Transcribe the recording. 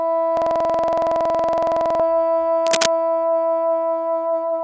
(no speech)